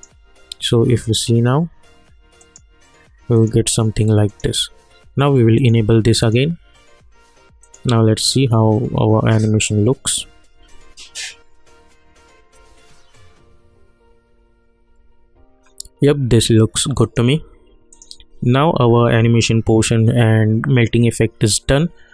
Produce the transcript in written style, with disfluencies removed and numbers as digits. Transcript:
So if you see now, we will get something like this. Now we will enable this again. Now let's see how our animation looks. Yep, this looks good to me. Now our animation portion and melting effect is done.